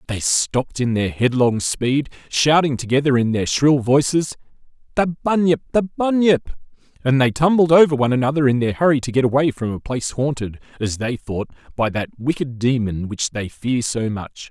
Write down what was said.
They stopped in their headlong speed, shouting together in their shrill voices, "The Bunyip! The Bunyip!" And they tumbled over one another in their hurry to get away from a place haunted, as they thought, by that wicked demon which they fear so much.